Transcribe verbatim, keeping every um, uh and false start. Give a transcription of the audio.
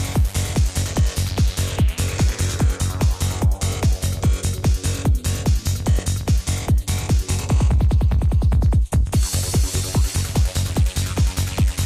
(no speech)